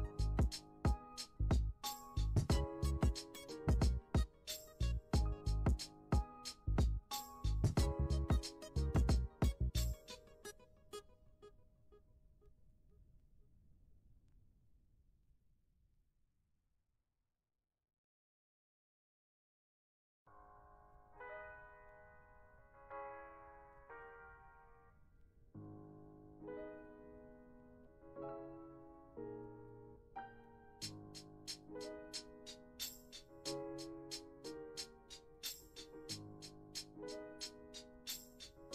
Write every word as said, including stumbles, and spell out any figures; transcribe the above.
(no speech)